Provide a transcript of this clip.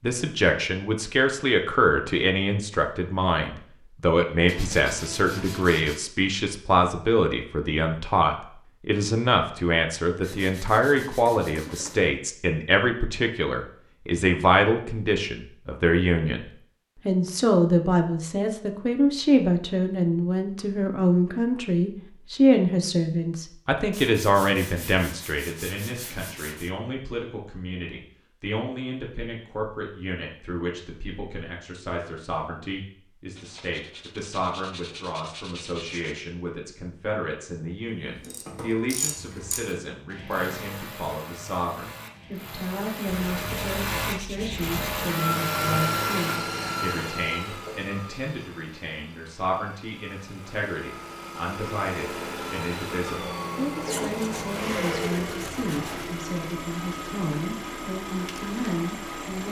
This objection would scarcely occur to any instructed mind, though it may possess a certain degree of specious plausibility for the untaught. It is enough to answer that the entire equality of the states in every particular is a vital condition of their union. And so the Bible says the Queen of Sheba turned and went to her own country, she and her servants. I think it has already been demonstrated that in this country, the only political community, the only independent corporate unit through which the people can exercise their sovereignty is the state. If the sovereign withdraws from association with its confederates in the Union, the allegiance of the citizen requires him to follow the sovereign. It retained and intended to retain their sovereignty in its integrity, undivided and indivisible.